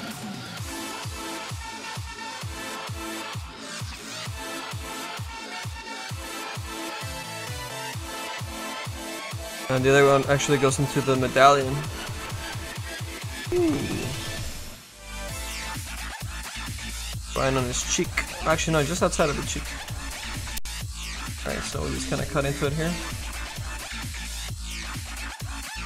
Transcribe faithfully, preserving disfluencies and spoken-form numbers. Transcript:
And the other one actually goes into the medallion. Ooh. Right on his cheek. Actually, no, just outside of the cheek. Alright, so we'll just kind of cut into it here.